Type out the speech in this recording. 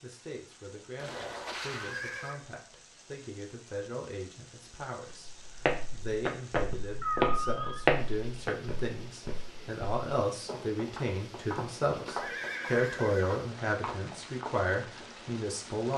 the states where the grandparents triggered the compact. They gave the federal agent its powers. They inhibited themselves from doing certain things, and all else they retained to themselves. Territorial inhabitants require municipal law.